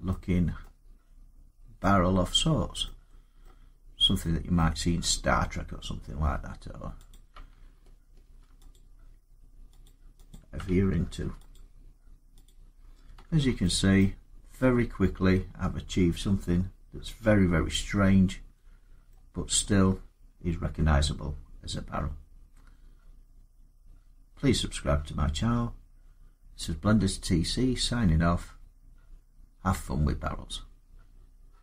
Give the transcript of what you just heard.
looking barrel of sorts. Something that you might see in Star Trek or something like that, or whatever you're into. As you can see, very quickly I've achieved something that's very, very strange, but still is recognisable as a barrel. Please subscribe to my channel. This is Blenders TC signing off. Have fun with barrels.